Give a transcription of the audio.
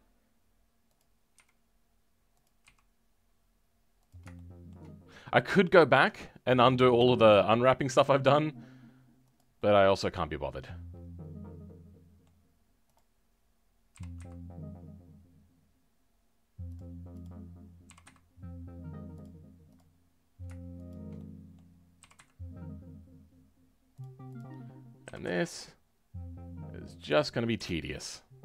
I could go back and undo all of the unwrapping stuff I've done, but I also can't be bothered. And this is just going to be tedious.